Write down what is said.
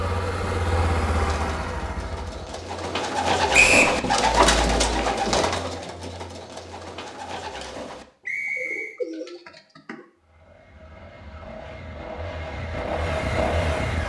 (no speech)